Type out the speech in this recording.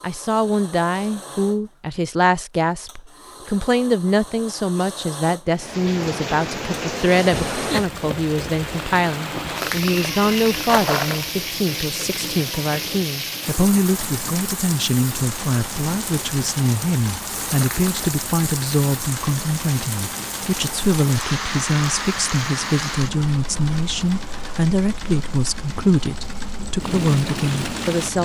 I saw one die who, at his last gasp, complained of nothing so much as that destiny was about to cut the thread of a chronicle he was then compiling, and he was gone no farther than the 15th or 16th of Arkeen. The pony looked with great attention into a firefly which was near him, and appeared to be quite absorbed in contemplating it. Richard Swiveller kept his eyes fixed on his visitor during its narration, and directly it was concluded, took the word again. For the